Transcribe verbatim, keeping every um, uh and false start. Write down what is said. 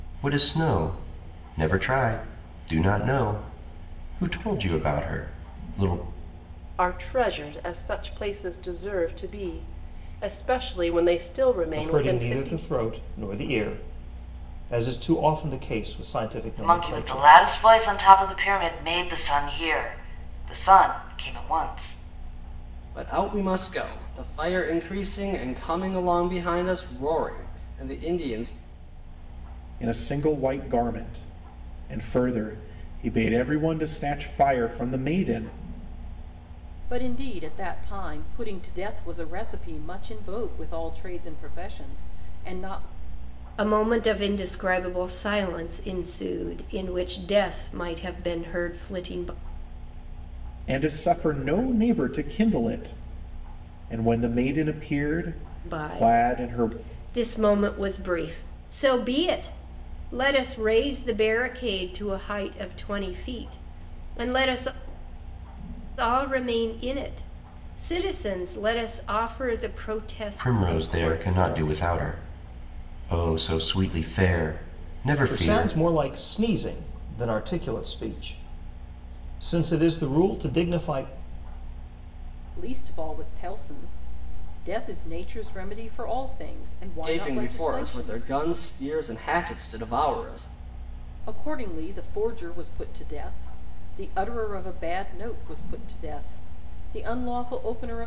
What is Snow? Never tried. Do not know. Who told you about her, little? Are treasured as such places deserve to be, especially when they still remain within neither the throat nor the ear, as is too often the case with scientific nomenclature. Monkey with the loudest voice on top of the pyramid made the sun hear. The sun came at once. But out we must go, the fire increasing and coming along behind us roaring, and the Indians in a single white garment. And further, he bade everyone to snatch fire from the maiden. But indeed, at that time, putting to death was a recipe much in vogue with all trades and professions, and not... A moment of indescribable silence ensued, in which death might have been heard flitting by. And to suffer no neighbor to kindle it. And when the maiden appeared, by. clad in her... This moment was brief. So be it. Let us raise the barricade to a height of twenty feet, and let us all remain in it. Citizens, let us offer the protest. Primrose there cannot do without her. Oh, so sweetly fair, never fear. It sounds more like sneezing than articulate speech, since it is the rule to dignify. Least of all with Tellson's. Death is nature's remedy for all things, and why not legislation? Before us with their guns, spears, and hatchets to devour us. Accordingly, the forger was put to death. The utterer of a bad note was put to death. The unlawful opener of